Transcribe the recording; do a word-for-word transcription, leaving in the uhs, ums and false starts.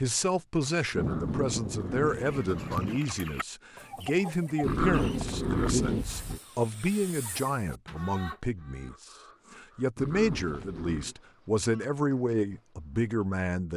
His self-possession in the presence of their evident uneasiness gave him the appearance, in a sense, of being a giant among pygmies. Yet the Major, at least, was in every way a bigger man than